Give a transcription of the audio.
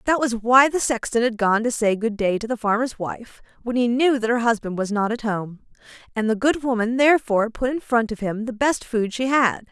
That was why the sexton had gone to say good day to the farmer's wife, when he knew that her husband was not at home. And the good woman therefore put in front of him the best food she had,